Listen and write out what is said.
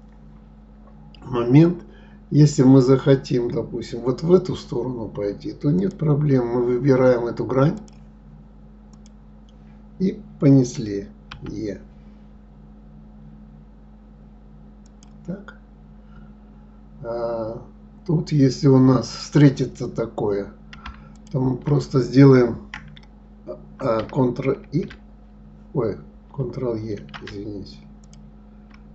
момент, если мы захотим, допустим, вот в эту сторону пойти, то нет проблем. Мы выбираем эту грань и понесли Е. Так. Тут, если у нас встретится такое, то мы просто сделаем Ctrl-E, извините.